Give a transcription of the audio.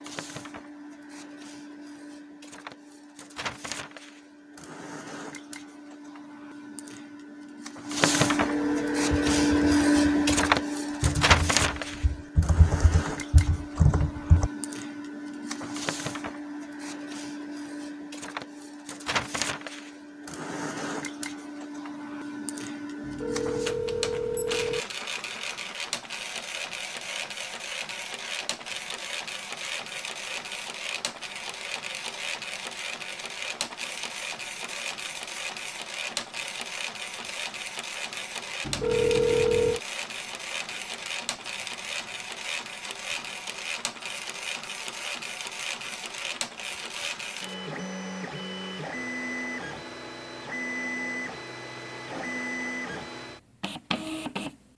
(no speech)